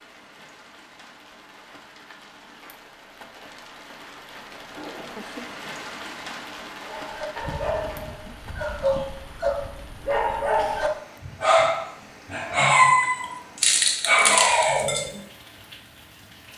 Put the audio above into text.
(no speech)